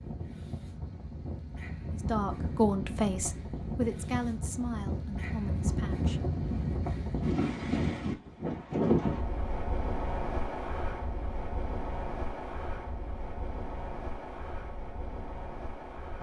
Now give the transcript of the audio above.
His dark, gaunt face, with its gallant smile and ominous patch.